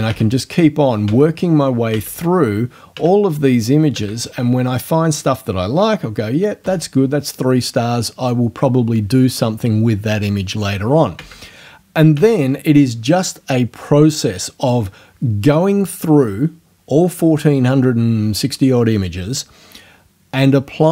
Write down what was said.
And I can just keep on working my way through all of these images, and when I find stuff that I like, I'll go, yeah, that's good, that's 3 stars. I will probably do something with that image later on. And then it is just a process of going through all 1,460 odd images and applying